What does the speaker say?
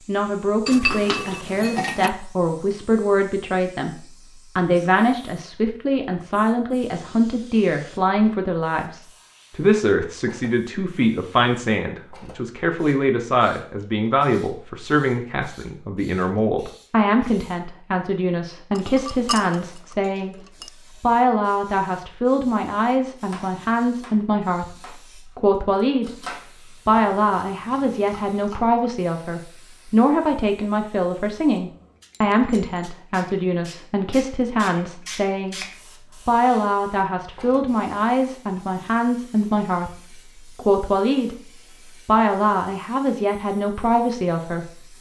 Not a broken twig, a careless step, or a whispered word betrayed them, and they vanished as swiftly and silently as hunted deer flying for their lives. To this earth succeeded 2 feet of fine sand, which was carefully laid aside as being valuable for serving the casting of the inner mold. I am content, answered Yunus, and kissed his hands, saying, By Allah, thou hast filled my eyes and my hands and my heart. Quoth Walid, By Allah, I have as yet had no privacy of her, nor have I taken my fill of her singing. I am content, answered Yunus, and kissed his hands, saying, By Allah, thou hast filled my eyes and my hands and my heart. Quoth Walid, By Allah, I have as yet had no privacy of her,